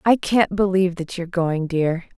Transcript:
I can't believe that you're going, dear.